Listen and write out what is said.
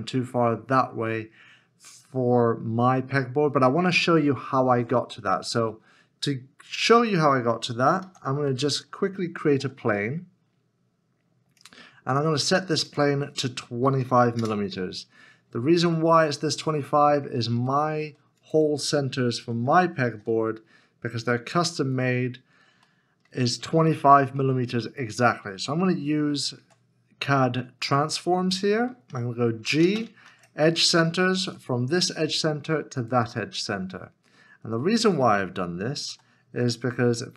too far that way for my pegboard, but I want to show you how I got to that. So to show you how I got to that, I'm going to just quickly create a plane, and I'm going to set this plane to 25 millimeters. The reason why it's this 25 is my hole centers for my pegboard, because they're custom made, is 25 millimeters exactly. So I'm going to use CAD transforms here. I'm going to go G, edge centers, from this edge center to that edge center. And the reason why I've done this is because if